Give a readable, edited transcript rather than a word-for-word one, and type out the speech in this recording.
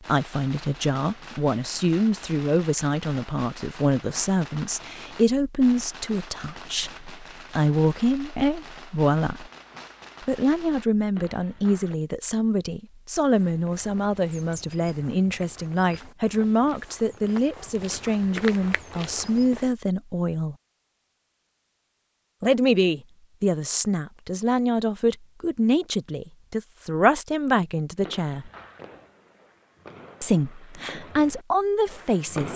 I find it ajar. One assumes, through oversight on the part of one of the servants, it opens to a touch. I walk in, voila. But Lanyard remembered uneasily that somebody, Solomon or some other who must have led an interesting life, had remarked that the lips of a strange woman are smoother than oil. "Let me be," the other snapped as Lanyard offered, good-naturedly, to thrust him back into the chair. And on the faces